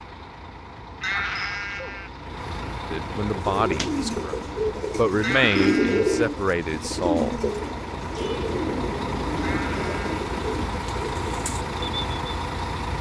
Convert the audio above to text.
when the body was thrown, but remained in separated Saul.